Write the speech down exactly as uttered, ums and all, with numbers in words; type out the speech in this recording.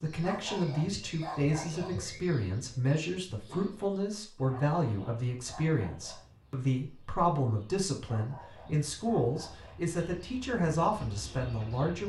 The connection of these two phases of experience measures the fruitfulness or value of the experience. The problem of discipline in schools is that the teacher has often to spend the larger